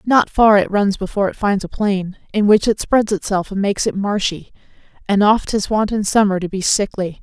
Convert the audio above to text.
Not far it runs before it finds a plain, in which it spreads itself and makes it marshy, and oft 'tis wont in summer to be sickly,